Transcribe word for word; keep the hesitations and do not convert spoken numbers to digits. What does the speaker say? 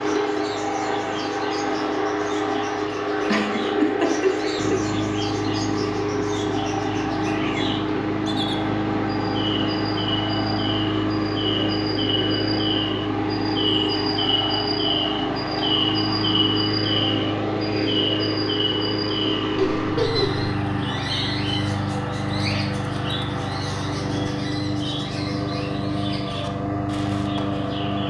(no speech)